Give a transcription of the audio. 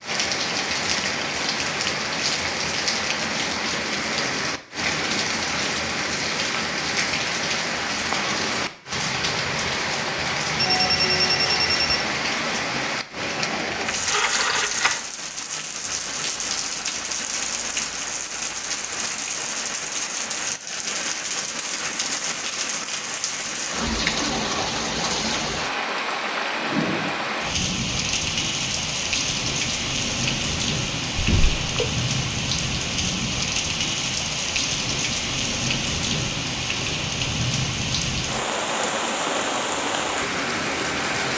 (no speech)